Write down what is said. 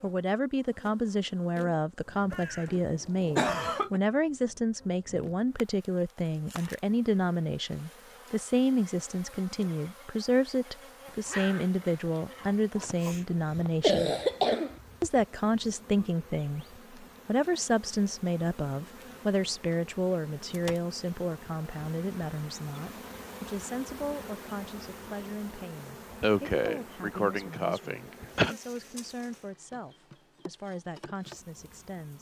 For whatever be the composition whereof the complex idea is made, whenever existence makes it one particular thing under any denomination, the same existence continued preserves it the same individual under the same denomination. What is that conscious thinking thing? Whatever substance made up of, whether spiritual or material, simple or compounded, it matters not, which is sensible or conscious of pleasure and pain. Okay, recording coughing. And so is concerned for itself, as far as that consciousness extends.